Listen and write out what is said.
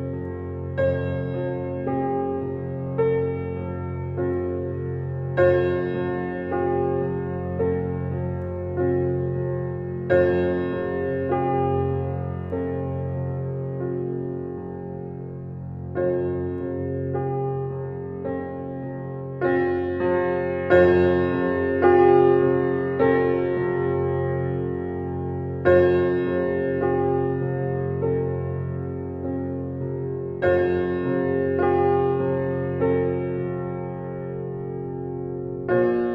(no speech)